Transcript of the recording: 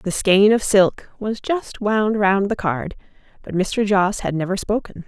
The skein of silk was just wound round the card, but Mr. Joss had never spoken.